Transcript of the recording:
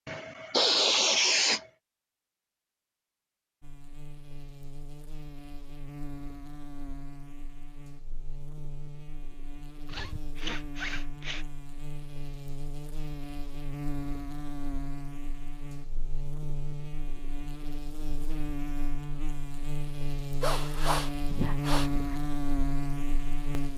(no speech)